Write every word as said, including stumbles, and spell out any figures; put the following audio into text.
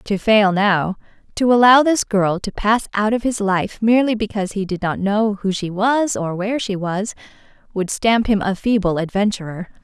To fail now, to allow this girl to pass out of his life merely because he did not know who she was or where she was, would stamp him a feeble adventurer.